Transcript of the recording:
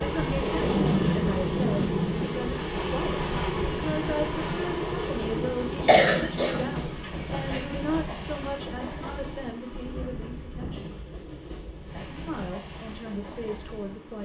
It's not very simple, as I have said, because it's quiet. Because I prefer the company of those who are straight out, and do not so much as condescend to pay me the least attention. He smiled, and turned his face toward the quiet